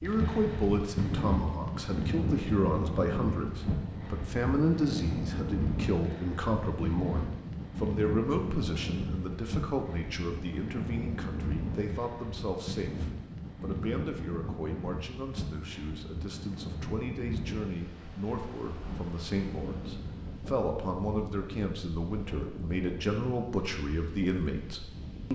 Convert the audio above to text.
Iroquois bullets and tomahawks had killed the Hurons by hundreds, but famine and disease had killed incomparably more. From their remote position and the difficult nature of the intervening country, they thought themselves safe, but a band of Iroquois marching on snowshoes a distance of 20 days' journey northward from the St. Lawrence fell upon one of their camps in the winter and made a general butchery of the inmates.